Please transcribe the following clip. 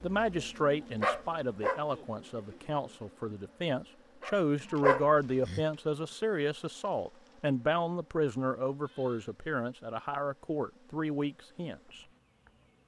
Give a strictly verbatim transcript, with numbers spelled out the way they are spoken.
The magistrate, in spite of the eloquence of the counsel for the defense, chose to regard the offense as a serious assault and bound the prisoner over for his appearance at a higher court three weeks hence.